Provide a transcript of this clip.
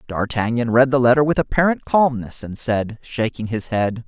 D'Artagnan read the letter with apparent calmness and said, shaking his head,